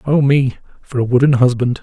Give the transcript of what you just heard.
Oh me, for a wooden husband.